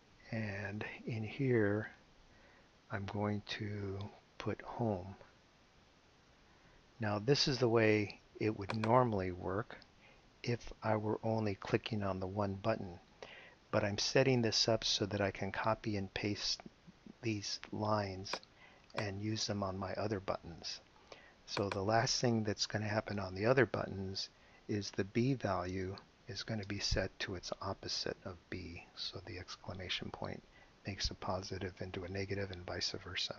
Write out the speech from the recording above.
And in here, I'm going to put home. Now this is the way it would normally work if I were only clicking on the one button. But I'm setting this up so that I can copy and paste these lines and use them on my other buttons. So the last thing that's going to happen on the other buttons is the B value is going to be set to its opposite of B. So the exclamation point makes a positive into a negative and vice versa.